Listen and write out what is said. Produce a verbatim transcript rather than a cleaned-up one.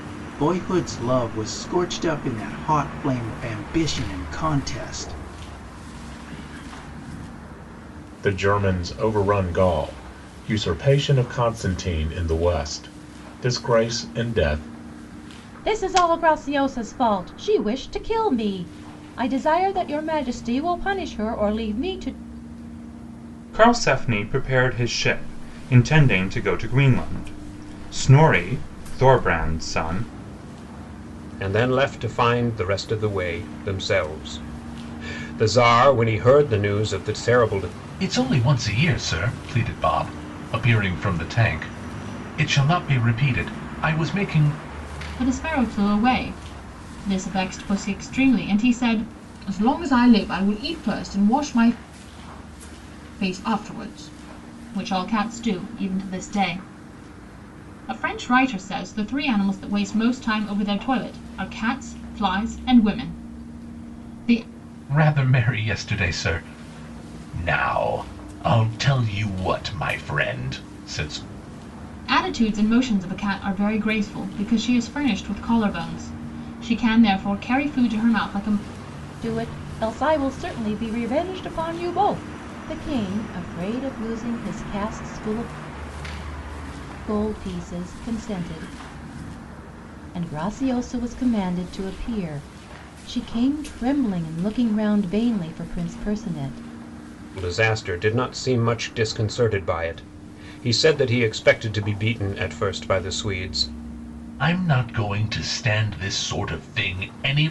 Boyhood's love was scorched up in that hot flame of ambition and contest. The Germans overrun Gaul. Usurpation of Constantine in the west. Disgrace and death. This is all Graciosa's fault. She wished to kill me. I desire that your majesty will punish her or leave me to... Karlsefni prepared his ship, intending to go to Greenland. Snorri, Thorbrand's son, and then left to find the rest of the way themselves. The Tsar, when he heard the news of the terrible... It's only once a year, sir, pleaded Bob, appearing from the tank. It shall not be repeated. I was making... But the sparrow flew away. This vexed Pussy extremely, and he said, As long as I live, I will eat first and wash my face afterwards. Which all cats do, even to this day. A French writer says the three animals that waste most time over their toilet are cats, flies, and women. The... Rather merry yesterday, sir. Now, I'll tell you what, my friend, said... Attitudes and motions of a cat are very graceful, because she is furnished with collarbones. She can, therefore, carry food to her mouth like a... Do it, else I will certainly be revenged upon you both. The king, afraid of losing his casks full of gold pieces, consented, and Graciosa was commanded to appear. She came trembling and looking round vainly for Prince Percinet. Disaster did not seem much disconcerted by it. He said that he expected to be beaten at first by the Swedes. I'm not going to stand this sort of thing any